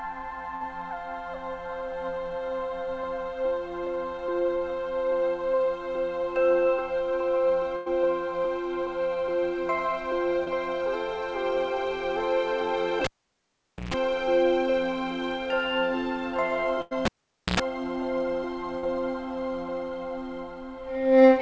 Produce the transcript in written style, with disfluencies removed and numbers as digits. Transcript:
(no speech)